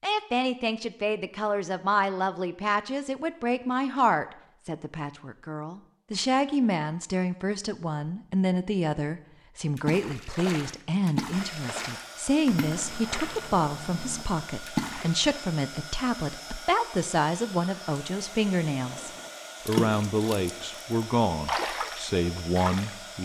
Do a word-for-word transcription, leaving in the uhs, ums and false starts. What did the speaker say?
If anything should fade the colors of my lovely patches, it would break my heart, said the Patchwork Girl. The Shaggy Man, staring first at one and then at the other, seemed greatly pleased and interested. Saying this, he took a bottle from his pocket and shook from it a tablet about the size of one of Ojo's fingernails. Around the lakes were gone, save one